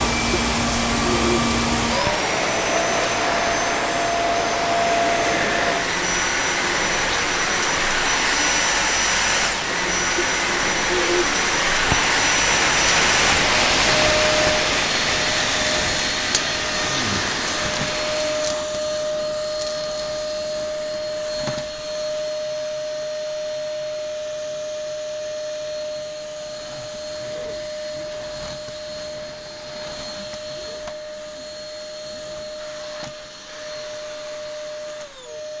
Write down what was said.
(no speech)